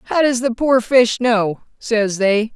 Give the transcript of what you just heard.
"How does the poor fish know?" says they.